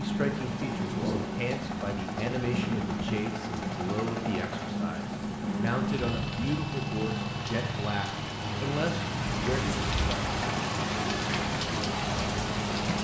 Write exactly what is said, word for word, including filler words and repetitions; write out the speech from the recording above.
Striking features was enhanced by the animation of the chase and the glow of the exercise. Mounted on a beautiful horse, jet black, and left ready for the start.